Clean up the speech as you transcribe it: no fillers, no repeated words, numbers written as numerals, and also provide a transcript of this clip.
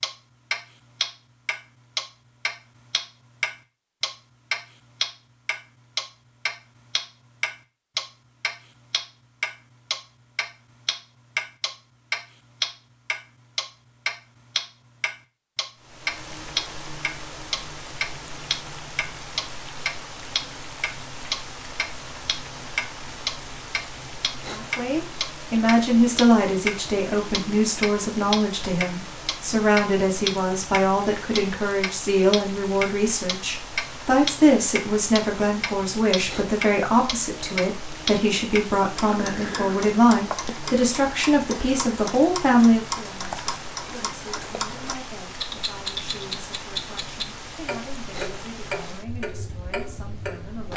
Imagine his delight as each day opened new stores of knowledge to him, surrounded as he was by all that could encourage zeal and reward research. Besides this, it was never Glencore's wish, but the very opposite to it, that he should be brought prominently forward in life. The destruction of the peace of the whole family of Courlands was the furthest it came in my head, if I were shading such a reflection. They not invariably devouring and destroying some vermin or